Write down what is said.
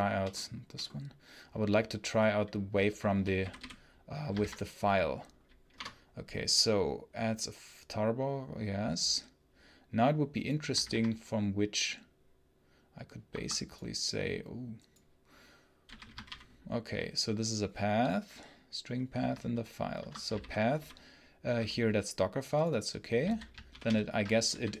try out this one. I would like to try out the wave from the with the file. Okay, so adds a turbo, yes. Now it would be interesting from which I could basically say, ooh. Okay, so this is a path, string path in the file. So path here, that's Docker file, that's okay. Then I guess it